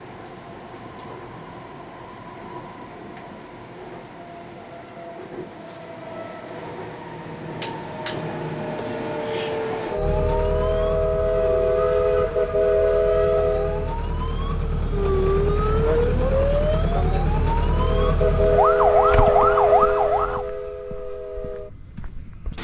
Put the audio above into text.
(no speech)